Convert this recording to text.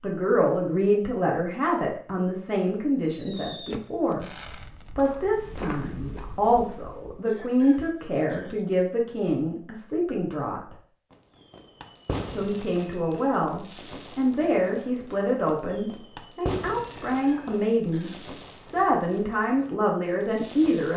The girl agreed to let her have it on the same conditions as before. But this time, also, the queen took care to give the king a sleeping draught. So he came to a well, and there he split it open, and out sprang a maiden 7 times lovelier than either